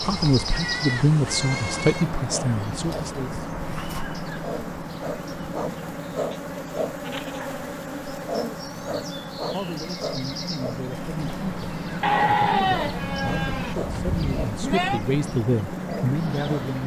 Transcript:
coffin was packed to the brim with sawdust, tightly pressed down. The surface was... All the weights and machines were of heavy people. Suddenly and swiftly raised the lid, and then gathered them